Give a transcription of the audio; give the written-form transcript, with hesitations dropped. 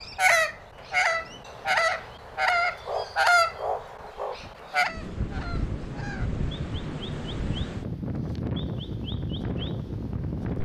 (no speech)